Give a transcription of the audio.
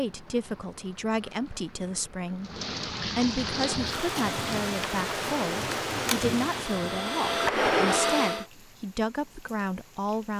great difficulty drag empty to the spring, and because he could not carry it back full, he did not fill it at all. Instead, he dug up the ground all round